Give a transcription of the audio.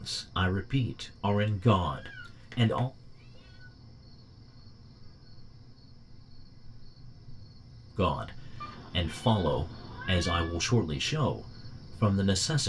I repeat, are in God, and all God, and follow, as I will shortly show, from the necessity